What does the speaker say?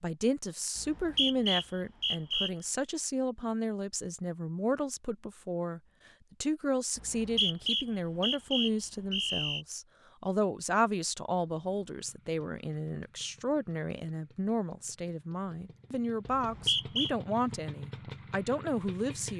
By dint of superhuman effort and putting such a seal upon their lips as never mortals put before, the two girls succeeded in keeping their wonderful news to themselves, although it was obvious to all beholders that they were in an extraordinary and abnormal state of mind. "In your box, we don't want any. I don't know who lives here.